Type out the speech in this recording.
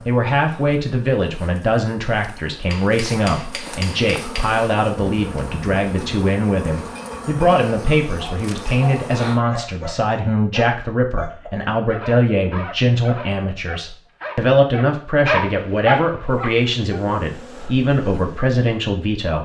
They were halfway to the village when a dozen tractors came racing up, and Jake piled out of the lead one to drag the two in with him. They brought him the papers where he was painted as a monster beside whom Jack the Ripper and Albert Delier were gentle amateurs. Developed enough pressure to get whatever appropriations it wanted, even over presidential veto.